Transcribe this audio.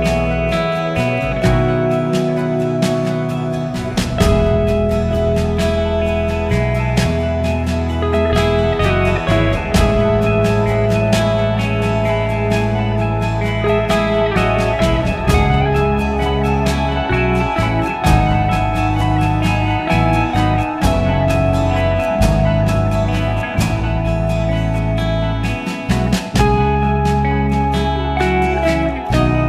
(no speech)